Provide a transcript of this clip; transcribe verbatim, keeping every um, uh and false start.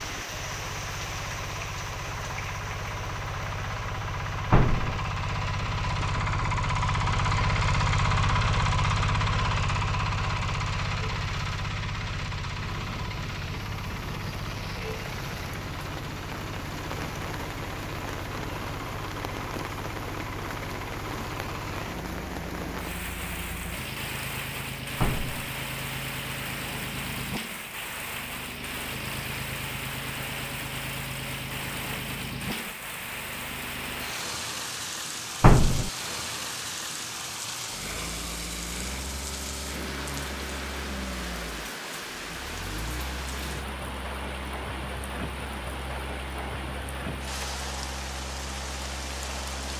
(no speech)